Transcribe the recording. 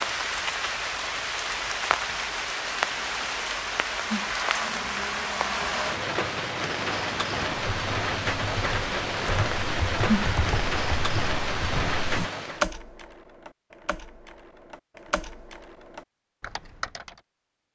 (no speech)